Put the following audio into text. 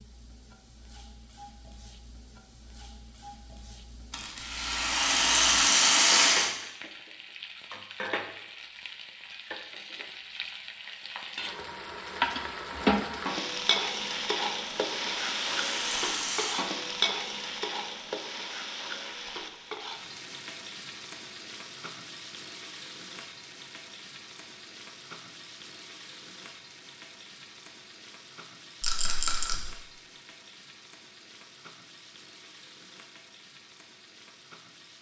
(no speech)